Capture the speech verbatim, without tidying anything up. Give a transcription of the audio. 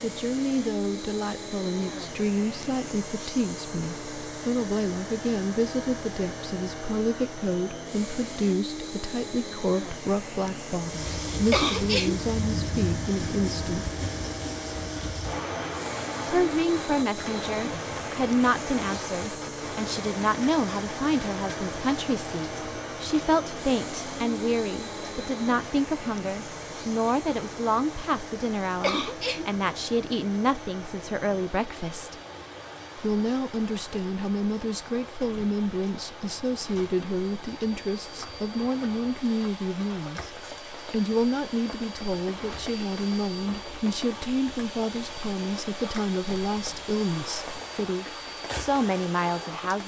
The journey, though delightful in the extreme, slightly fatigues me. Colonel Blaylock again visited the depths of his prolific code, and produced the tightly corked, rough black bottles. Mister Blue was on his feet in an instant. Her ring for a messenger had not been answered, and she did not know how to find her husband's country seat. She felt faint and weary, but did not think of hunger, nor that it was long past the dinner hour, and that she had eaten nothing since her early breakfast. You'll now understand how my mother's grateful remembrance associated her with the interests of more than one community of men, and you will not need to be told what she had in mind when she obtained my father's promise at the time of her last illness. Pity. So many miles of houses